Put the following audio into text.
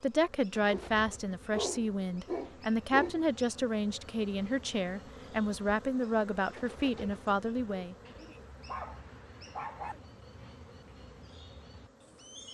The deck had dried fast in the fresh sea wind, and the captain had just arranged Katie in her chair and was wrapping the rug about her feet in a fatherly way.